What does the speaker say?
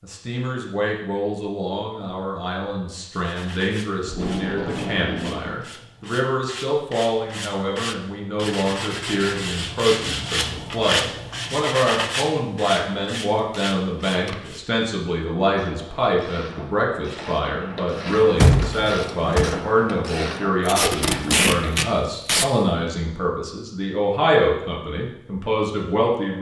The steamer's wake rolls along our island strand dangerously near the campfire. The river is still falling, however, and we no longer fear the encroachments of the flood. One of our own black men walked down the bank, ostensibly to light his pipe at the breakfast fire, but really to satisfy a pardonable curiosity regarding us. Colonizing purposes, the Ohio Company, composed of wealthy